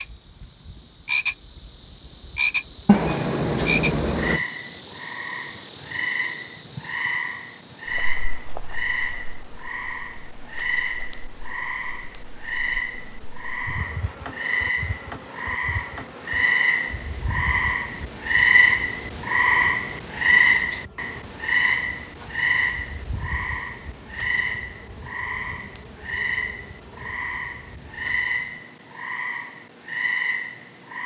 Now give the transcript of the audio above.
(no speech)